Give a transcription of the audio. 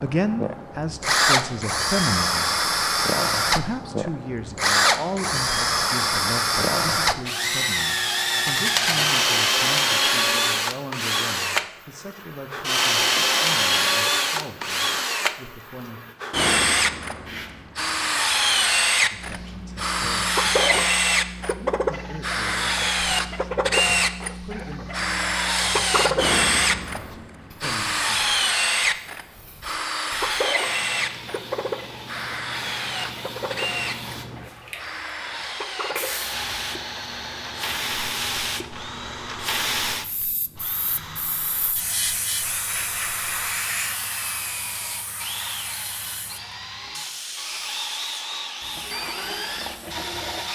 Again, as to traces of feminism, perhaps 2 years ago, all impulse gives the love for disappeared suddenly. From this time until the time that people were well underway, the sexual life was with the former